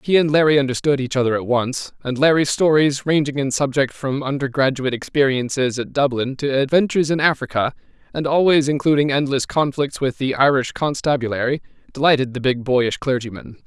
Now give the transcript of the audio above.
He and Larry understood each other at once, and Larry's stories, ranging in subject from undergraduate experiences at Dublin to adventures in Africa, and always including endless conflicts with the Irish constabulary, delighted the big boyish clergyman.